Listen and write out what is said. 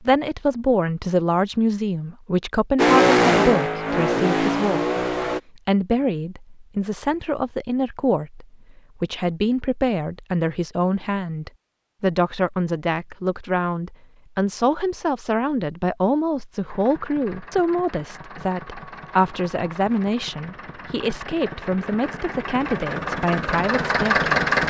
Then it was borne to the large museum which Copenhagen had built to receive his work, and buried in the center of the inner court, which had been prepared under his own hand. The doctor on the deck looked round, and saw himself surrounded by almost the whole crew, so modest that, after the examination, he escaped from the midst of the candidates by a private staircase.